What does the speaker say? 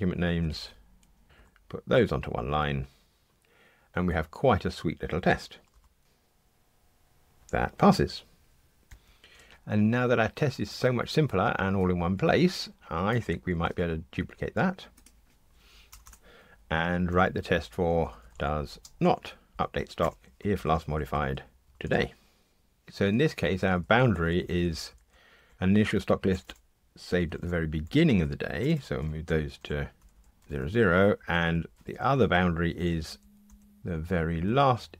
document names, put those onto one line, and we have quite a sweet little test. That passes. And now that our test is so much simpler and all in one place, I think we might be able to duplicate that and write the test for does not update stock if last modified today. So in this case, our boundary is an initial stock list saved at the very beginning of the day. So we'll move those to 00, and the other boundary is the very last